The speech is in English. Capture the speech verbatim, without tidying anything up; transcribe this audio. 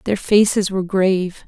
Their faces were grave.